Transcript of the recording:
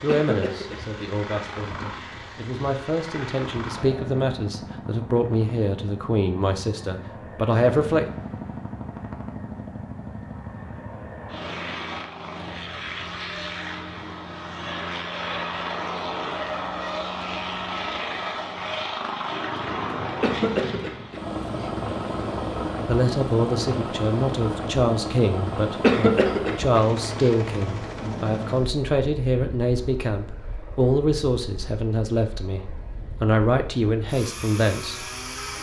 Your Eminence, said the august visitor, it was my first intention to speak of the matters that have brought me here to the Queen, my sister, but I have reflected. The letter bore the signature not of Charles King, but of Charles Still King. I have concentrated here at Naseby Camp all the resources Heaven has left to me, and I write to you in haste from thence.